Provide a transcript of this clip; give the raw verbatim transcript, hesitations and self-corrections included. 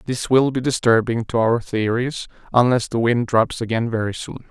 This will be disturbing to our theories unless the wind drops again very soon.